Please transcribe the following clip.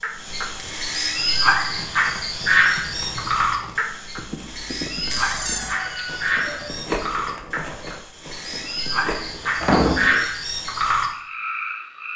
(no speech)